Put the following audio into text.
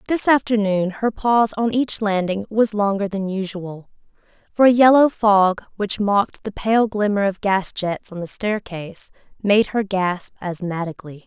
This afternoon, her pause on each landing was longer than usual. For a yellow fog, which mocked the pale glimmer of gas jets on the staircase, made her gasp asthmatically.